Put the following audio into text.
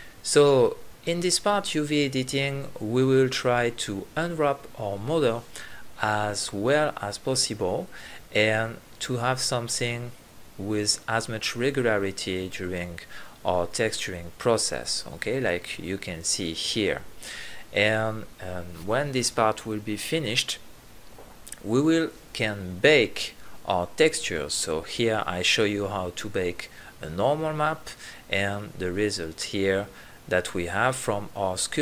So in this part, UV editing, we will try to unwrap our model as well as possible and to have something with as much regularity during our texturing process, okay, like you can see here. And when this part will be finished, we can bake our textures. So here I show you how to bake a normal map and the result here that we have from our sculpture.